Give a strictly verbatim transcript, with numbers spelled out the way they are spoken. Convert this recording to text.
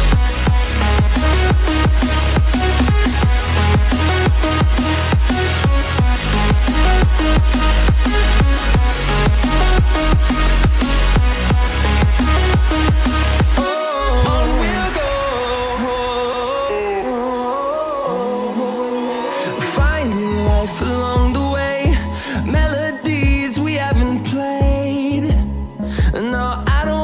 Along the way, melodies we haven't played. No, I don't